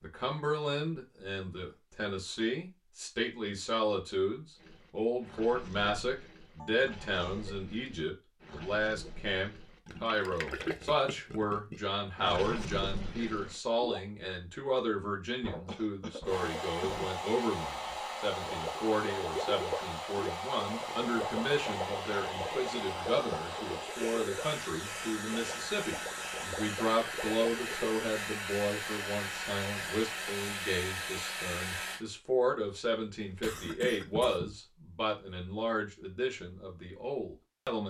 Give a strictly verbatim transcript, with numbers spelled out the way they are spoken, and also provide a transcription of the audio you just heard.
the Cumberland and the Tennessee, stately solitudes, old Fort Massac, dead towns in Egypt, the last camp in Cairo. Such were John Howard, John Peter Salling, and two other Virginians who, the story goes, went overland seventeen forty or seventeen forty-one under commission of their inquisitive governor to explore the country through the Mississippi. As we dropped below the towhead, the boy for once silent wistfully gazed astern. This fort of seventeen fifty-eight was but an enlarged edition of the old settlement.